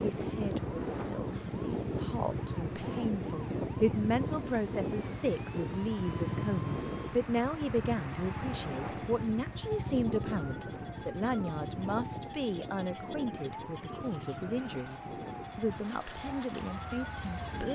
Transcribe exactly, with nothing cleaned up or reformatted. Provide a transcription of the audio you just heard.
His head was still heavy, hot and painful, his mental processes thick with lees of coma. But now he began to appreciate what naturally seemed apparent, that Lanyard must be unacquainted with the cause of his injuries. Ruth went up tenderly and faced him.